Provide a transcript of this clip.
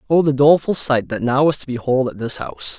Oh, the doleful sight that now was to behold at this house!